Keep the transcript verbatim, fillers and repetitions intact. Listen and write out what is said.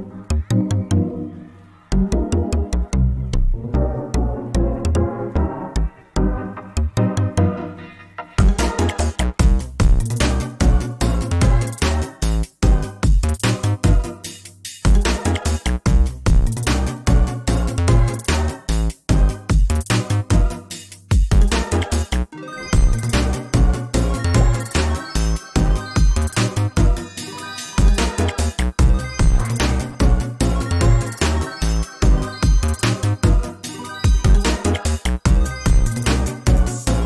(no speech)